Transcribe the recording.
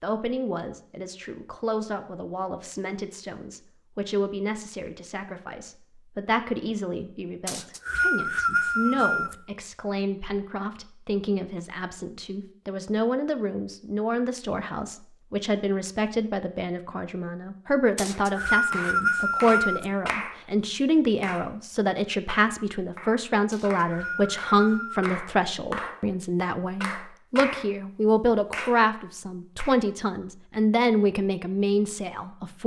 The opening was, it is true, closed up with a wall of cemented stones, which it would be necessary to sacrifice, but that could easily be rebuilt. Dang it. No, exclaimed Pencroft, thinking of his absent tooth. There was no one in the rooms, nor in the storehouse, which had been respected by the band of Quadrumano. Herbert then thought of fastening a cord to an arrow, and shooting the arrow so that it should pass between the first rounds of the ladder, which hung from the threshold. In that way. Look here, we will build a craft of some 20 tons, and then we can make a mainsail of